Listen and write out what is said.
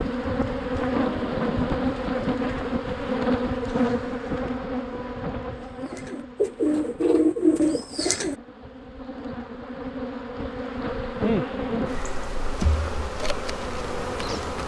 (no speech)